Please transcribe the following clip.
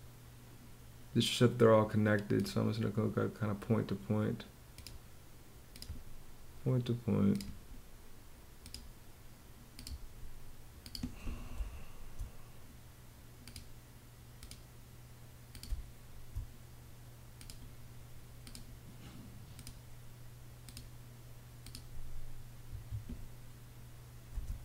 This shows if they're all connected, so I'm just going to look at kind of point to point. Point to point.